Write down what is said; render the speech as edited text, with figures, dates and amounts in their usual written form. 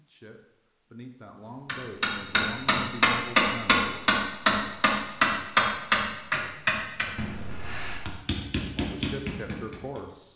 ship beneath that long boat and those long heavy metal guns, while the ship kept her course.